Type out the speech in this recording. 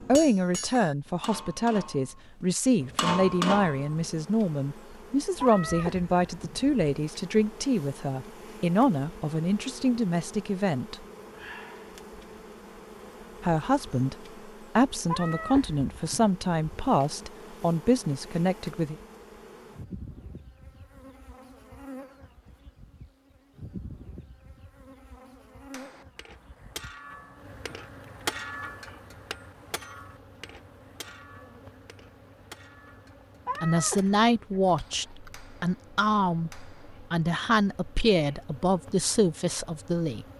Owing a return for hospitalities received from Lady Myrie and Mrs. Norman, Mrs. Romsey had invited the two ladies to drink tea with her, in honour of an interesting domestic event. Her husband, absent on the continent for some time past on business connected with and as the night watched, an arm and a hand appeared above the surface of the lake.